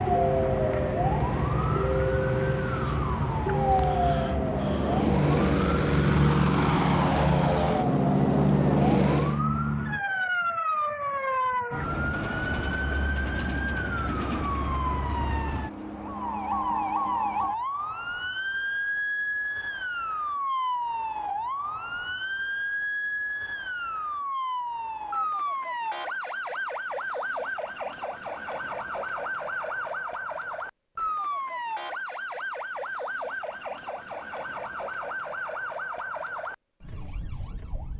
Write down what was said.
(no speech)